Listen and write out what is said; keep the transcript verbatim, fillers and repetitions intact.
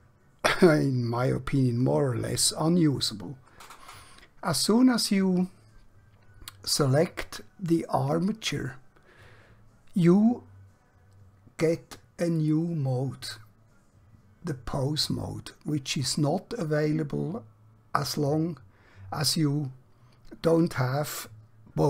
in my opinion, more or less unusable. As soon as you select the armature, you get a new mode, the pose mode, which is not available as long as you don't have both